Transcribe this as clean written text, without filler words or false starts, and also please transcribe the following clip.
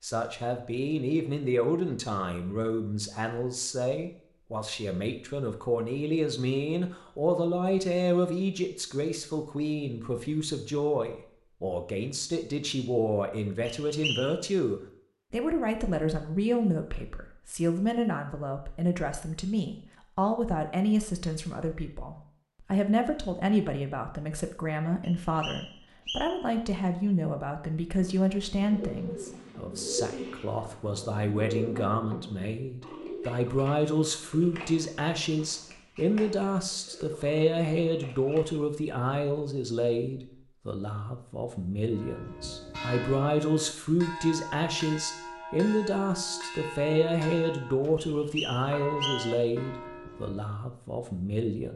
Such have been even in the olden time, Rome's annals say, whilst she a matron of Cornelia's mien, or the light air of Egypt's graceful queen, profuse of joy, or gainst it did she war, inveterate in virtue. They were to write the letters on real notepaper, seal them in an envelope, and address them to me, all without any assistance from other people. I have never told anybody about them except Grandma and Father, but I would like to have you know about them because you understand things. Of sackcloth was thy wedding garment made, thy bridal's fruit is ashes, in the dust the fair-haired daughter of the isles is laid, the love of millions. Thy bridal's fruit is ashes, in the dust the fair-haired daughter of the isles is laid, the love of millions.